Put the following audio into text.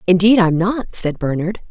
"Indeed I'm not," said Bernard.